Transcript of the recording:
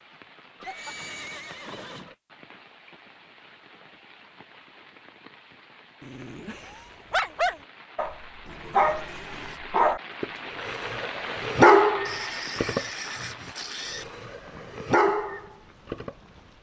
(no speech)